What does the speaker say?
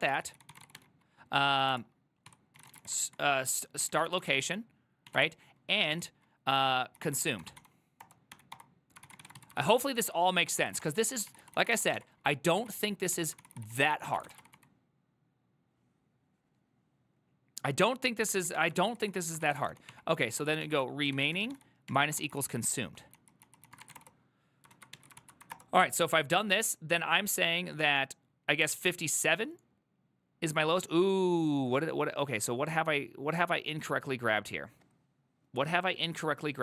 that. Start location, right? And consumed. Hopefully this all makes sense, because this is, like I said, I don't think this is that hard. I don't think this is that hard. Okay, so then it go remaining minus equals consumed. All right, so if I've done this, then I'm saying that I guess 57 is my lowest. Ooh, what okay, so what have I incorrectly grabbed here? What have I incorrectly grabbed?